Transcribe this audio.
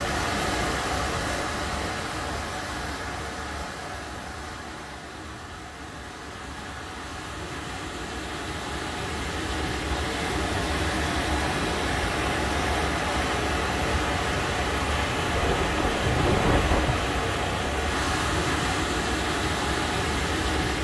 (no speech)